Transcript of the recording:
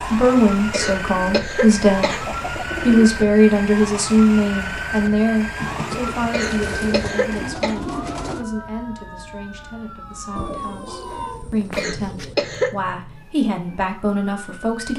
Berwin, so-called, is dead. He was buried under his assumed name, and there, so far as the obtained evidence went, was an end to the strange tenant of the silent house. Green contempt. Why, he hadn't backbone enough for folks to